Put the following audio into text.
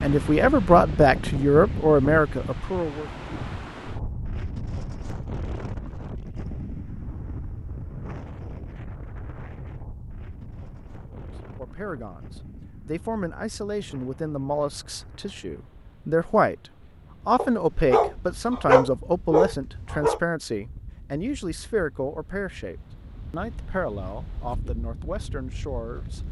And if we ever brought back to Europe or America a pearl work... or paragons, they form an isolation within the mollusk's tissue. They're white, often opaque, but sometimes of opalescent transparency, and usually spherical or pear-shaped. Ninth parallel, off the northwestern shores